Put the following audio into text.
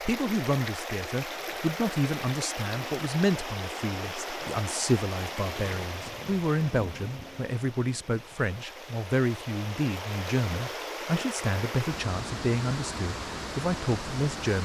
People who run this theatre would not even understand what was meant by a free list, the uncivilised barbarians. We were in Belgium, where everybody spoke French, while very few indeed knew German. I should stand a better chance of being understood if I talked less German